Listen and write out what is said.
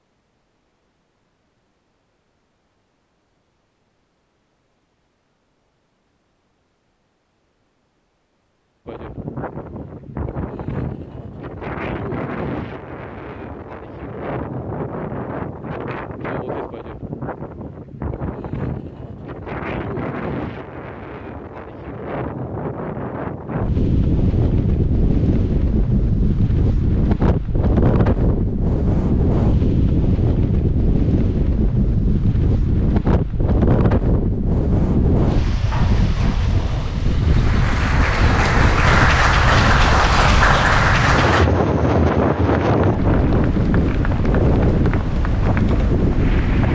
Vaya. La voz es vaya.